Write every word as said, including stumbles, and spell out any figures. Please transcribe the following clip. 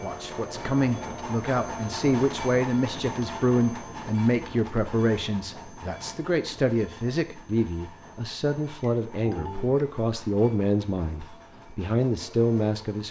Watch what's coming, look out and see which way the mischief is brewing, and make your preparations. That's the great study of physic. Vivi, a sudden flood of anger poured across the old man's mind. Behind the still mask of his